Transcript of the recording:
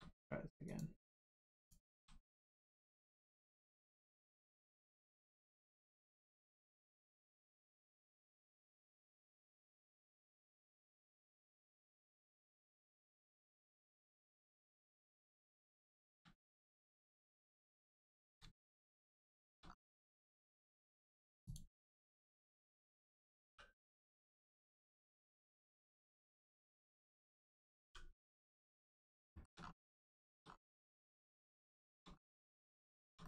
Try this again.